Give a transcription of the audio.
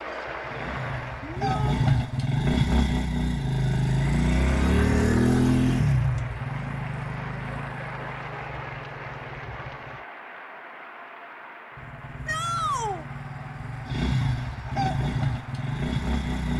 (no speech)